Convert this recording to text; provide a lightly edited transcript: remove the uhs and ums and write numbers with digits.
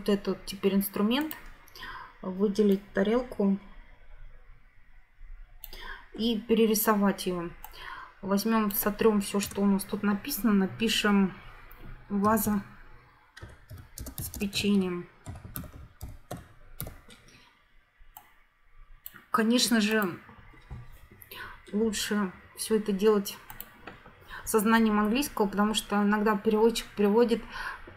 Вот этот теперь инструмент, выделить тарелку и перерисовать ее. Возьмем, сотрем все, что у нас тут написано, напишем ваза с печеньем. Конечно же, лучше все это делать со знанием английского, потому что иногда переводчик переводит